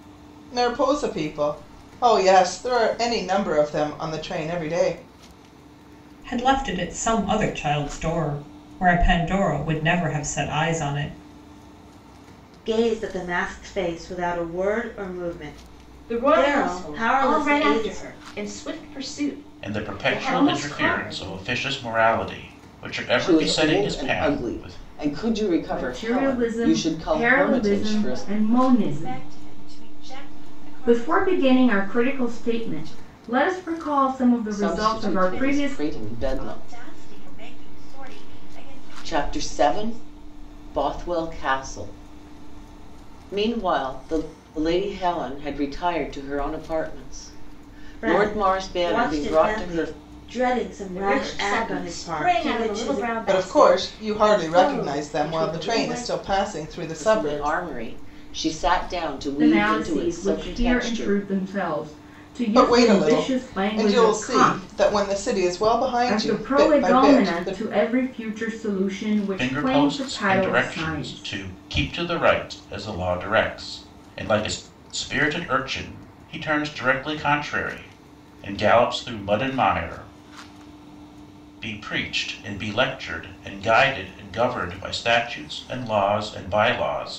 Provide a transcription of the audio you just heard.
Mariposa people? Oh yes, there are any number of them on the train every day. Had left it at some other child's door, where a Pandora would never have set eyes on it. Gazed at the masked face without a word or movement. The royal household all ran after her in swift pursuit. In the perpetual interference of officious morality, which are ever besetting his path with. And could you recover materialism, you should call parallelism, and monism. Before beginning our critical statement, let us recall some of the results of our previous bedlam. Chapter 7, Bothwell Castle. Meanwhile, the Lady Helen had retired to her own apartments. Lord Mar's banner had been brought to her, dreading some rash act on his part. But of course, you hardly recognize them while the train is still passing through the suburbs. Armory. She sat down to weave into it silky texture. But wait a little, and you'll see that when the city is well behind you, bit by bit, to every future solution which claims the title of science. To keep to the right as the law directs, and like a spirited urchin, he turns directly contrary, and gallops through mud and mire. Be preached and be lectured and guided and governed by statutes and laws and bylaws,